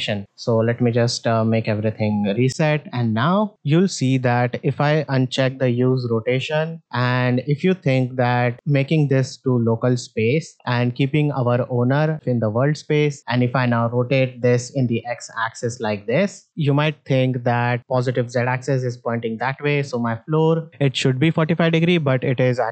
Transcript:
So let me just make everything reset, and now you'll see that if I uncheck the use rotation, and if you think that making this to local space and keeping our owner in the world space, and if I now rotate this in the x-axis like this, you might think that positive z-axis is pointing that way, so my floor, it should be 45 degrees, but it is